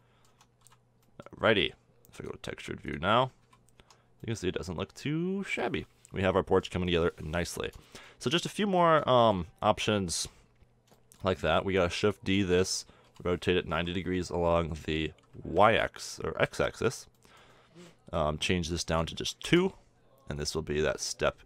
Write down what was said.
Alrighty. If I go to textured view now, you can see it doesn't look too shabby. We have our porch coming together nicely. So just a few more options like that. We got to Shift D this, rotate it 90 degrees along the x-axis. Change this down to just 2, and this will be that step